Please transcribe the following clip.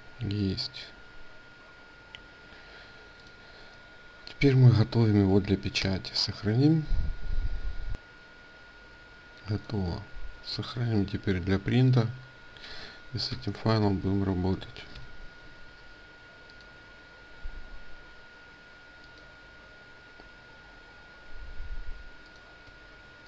Есть. Теперь мы готовим его для печати. Сохраним. Готово. Сохраним теперь для принта. И с этим файлом будем работать.